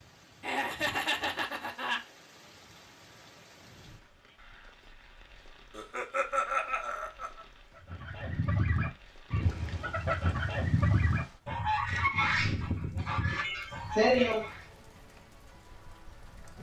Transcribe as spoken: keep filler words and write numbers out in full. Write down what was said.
Serio.